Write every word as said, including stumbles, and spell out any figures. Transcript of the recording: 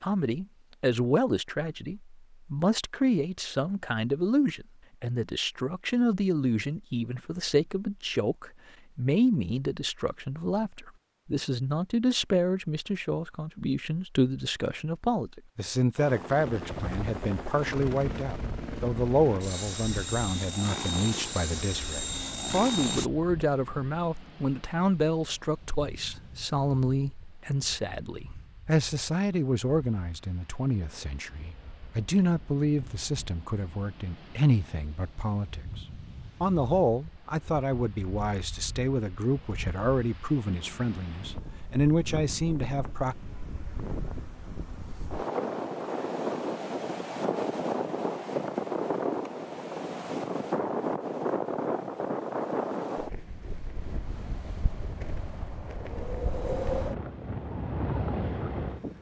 comedy, as well as tragedy, must create some kind of illusion, and the destruction of the illusion, even for the sake of a joke, may mean the destruction of laughter. This is not to disparage Mister Shaw's contributions to the discussion of politics. The synthetic fabrics plant had been partially wiped out, though the lower levels underground had not been reached by the disc ray. Hardly were the words out of her mouth when the town bell struck twice, solemnly and sadly. As society was organized in the twentieth century, I do not believe the system could have worked in anything but politics. On the whole, I thought I would be wise to stay with a group which had already proven its friendliness, and in which I seemed to have proc...